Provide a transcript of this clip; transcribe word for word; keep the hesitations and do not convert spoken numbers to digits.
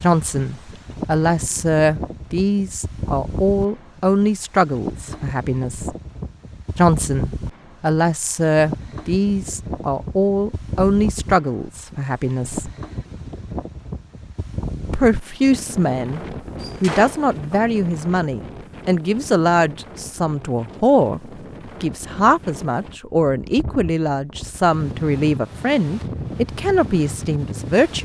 Johnson. Alas, sir, these are all only struggles for happiness. Johnson. Alas, sir, these are all only struggles for happiness. Profuse man, who does not value his money and gives a large sum to a whore, gives half as much or an equally large sum to relieve a friend, it cannot be esteemed as virtue.